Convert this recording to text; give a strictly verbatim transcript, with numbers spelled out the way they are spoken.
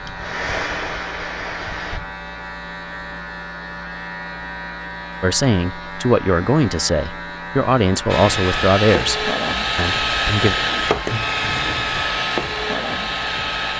Or saying to what you are going to say, your audience will also withdraw theirs and, and give